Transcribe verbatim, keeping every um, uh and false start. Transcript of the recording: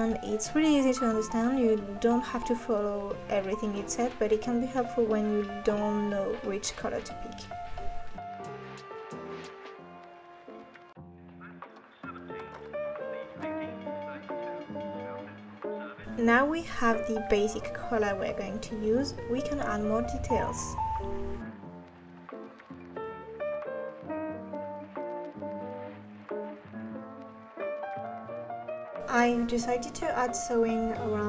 And it's really easy to understand. You don't have to follow everything it said, but it can be helpful when you don't know which color to pick. Now we have the basic color we're going to use. We can add more details. I've decided to add sewing around